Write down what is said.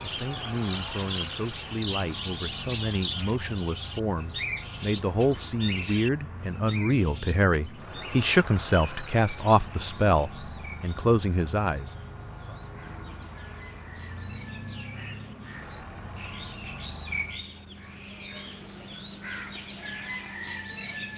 The faint moon throwing a ghostly light over so many motionless forms made the whole scene weird and unreal to Harry. He shook himself to cast off the spell, and closing his eyes,